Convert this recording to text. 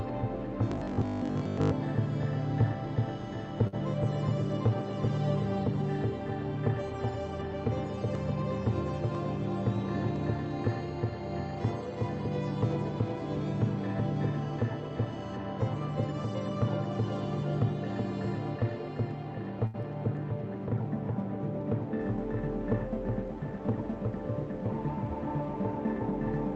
(no speech)